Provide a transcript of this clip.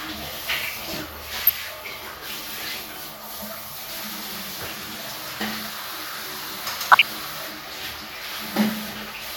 (no speech)